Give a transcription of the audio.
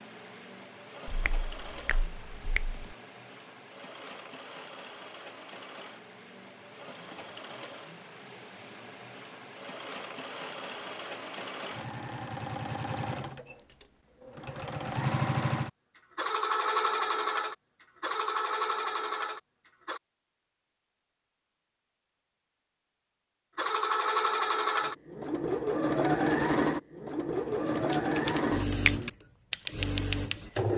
(no speech)